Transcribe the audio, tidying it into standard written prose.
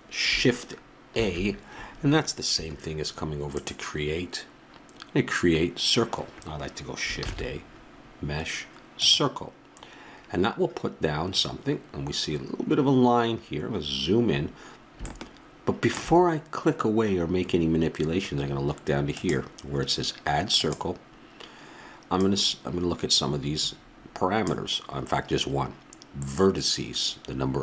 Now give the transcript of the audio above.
Shift A, and that's the same thing as coming over to create. And create circle. I like to go Shift A, mesh, circle. And that will put down something, and we see a little bit of a line here. Let's zoom in. But before I click away or make any manipulations, I'm going to look down to here where it says add circle. I'm going to look at some of these parameters. In fact, just one. Vertices, the number